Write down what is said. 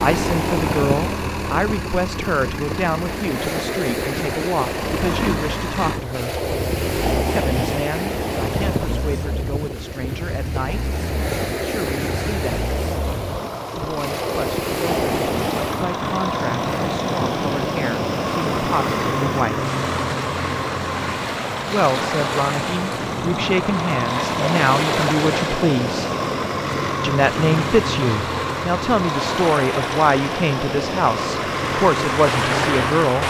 I send for the girl. I request her to go down with you to the street and take a walk, because you wish to talk to her. Heavens, man, I can't persuade her to go with a stranger at night. Surely you see that. The boy clutched the girl. By contrast, her straw-colored hair seemed positively white. Well, said Ronicky, we've shaken hands, and now you can do what you please. Jeanette name fits you. Now tell me the story of why you came to this house. Of course it wasn't to see a girl.